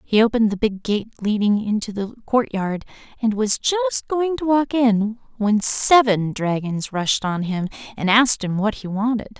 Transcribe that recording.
He opened the big gate leading into the courtyard and was just going to walk in when 7 dragons rushed on him and asked him what he wanted.